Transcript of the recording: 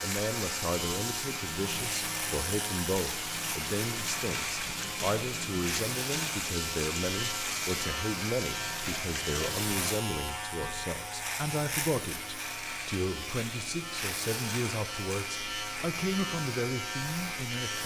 A man must either imitate the vicious or hate them both, a dangerous things, either to resemble them because they are many, or to hate many because they are unresembling to ourselves. And I forgot it. Till 26 or 7 years afterwards, I came upon the very thing in a